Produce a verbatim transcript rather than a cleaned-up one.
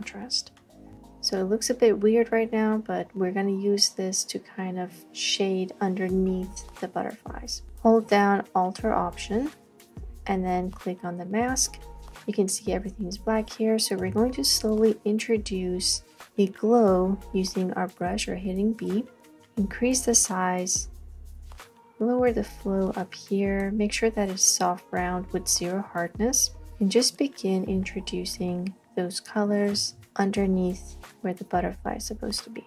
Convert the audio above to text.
contrast. So it looks a bit weird right now, but we're going to use this to kind of shade underneath the butterflies. Hold down Alter Option and then click on the mask. You can see everything is black here, so we're going to slowly introduce a glow using our brush or hitting B. Increase the size, lower the flow up here, make sure that it's soft round with zero hardness, and just begin introducing those colors underneath where the butterfly is supposed to be.